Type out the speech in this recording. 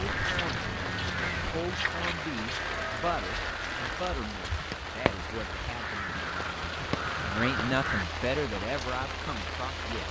Cold corned beef, butter, and buttermilk. That is what's happening here. And there ain't nothing better that ever I've come across yet.